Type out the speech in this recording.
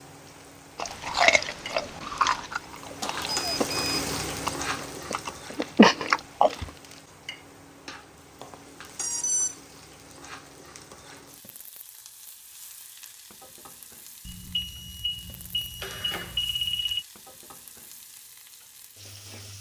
(no speech)